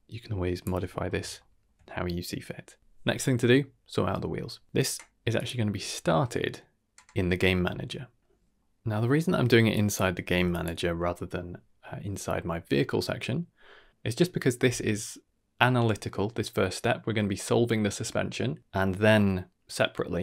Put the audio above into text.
you can always modify this how you see fit. Next thing to do, sort out the wheels. This is actually going to be started in the game manager. Now the reason that I'm doing it inside the game manager rather than inside my vehicle section is just because this is analytical. This first step, we're going to be solving the suspension, and then separately